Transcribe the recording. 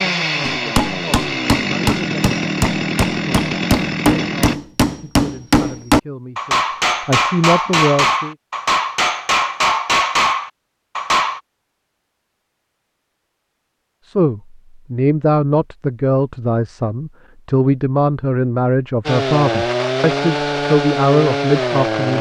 Kill me. So I team up the Wall Street. So, name thou not the girl to thy son, till we demand her in marriage of her father. I stood till the hour of mid-afternoon.